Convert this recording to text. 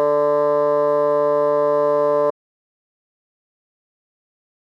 (no speech)